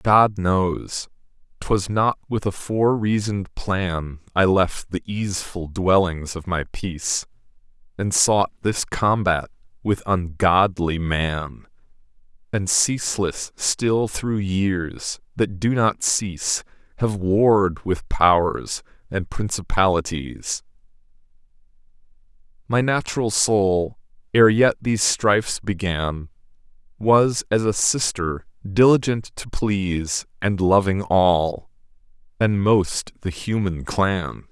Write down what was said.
God knows, 'twas not with a fore-reasoned plan I left the easeful dwellings of my peace, and sought this combat with ungodly man, and ceaseless still through years that do not cease have warred with powers and principalities. My natural soul, ere yet these strifes began, was as a sister diligent to please and loving all, and most the human clan.